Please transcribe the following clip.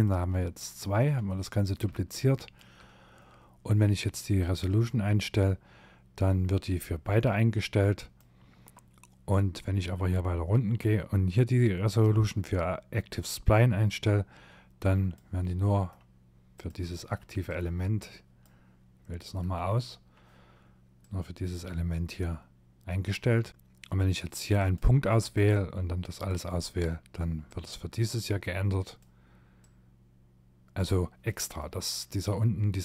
Da haben wir jetzt 2, haben wir das Ganze dupliziert. Und wenn ich jetzt die Resolution einstelle, dann wird die für beide eingestellt. Und wenn ich aber hier weiter unten gehe und hier die Resolution für Active Spline einstelle, dann werden die nur für dieses aktive Element, ich wähle das nochmal aus, nur für dieses Element hier eingestellt. Und wenn ich jetzt hier einen Punkt auswähle und dann das alles auswähle, dann wird es für dieses hier geändert. Also extra, dass dieser unten,